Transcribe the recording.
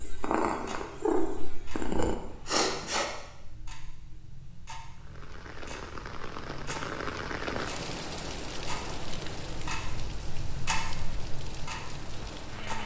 (no speech)